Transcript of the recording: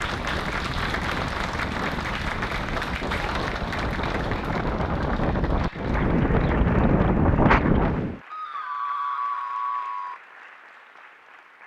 (no speech)